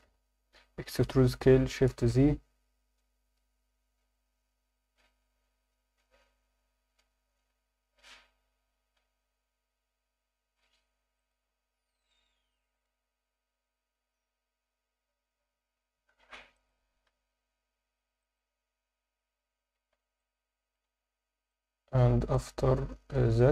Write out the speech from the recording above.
extrude scale shift Z. And after that